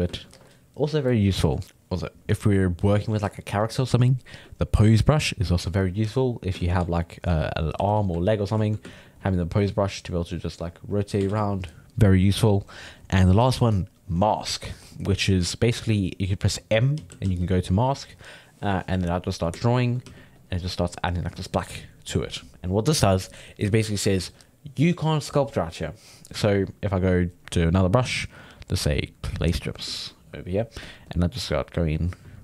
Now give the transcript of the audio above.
But also very useful. Also, if we're working with like a character or something, the pose brush is also very useful. If you have like an arm or leg or something, having the pose brush to be able to just like rotate around, very useful. And the last one, mask, which is basically you can press M and you can go to mask, and then I'll just start drawing, and it just starts adding like this black to it. And what this does is basically says you can't sculpt right here. So if I go to another brush, let's say clay strips over here, and I just start going